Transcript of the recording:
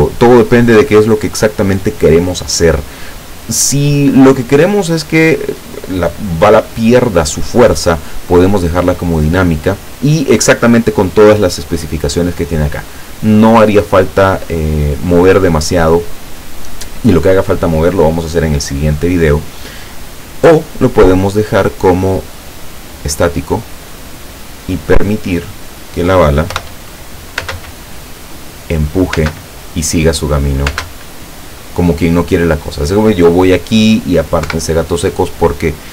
Todo depende de qué es lo que exactamente queremos hacer. Si lo que queremos es que la bala pierda su fuerza, podemos dejarla como dinámica y exactamente con todas las especificaciones que tiene acá. No haría falta mover demasiado, y lo que haga falta mover lo vamos a hacer en el siguiente video. O lo podemos dejar como estático y permitir que la bala empuje y siga su camino como quien no quiere la cosa. Así que yo voy aquí y apártense gatos secos, porque